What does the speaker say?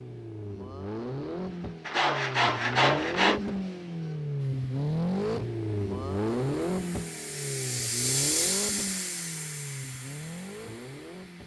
(no speech)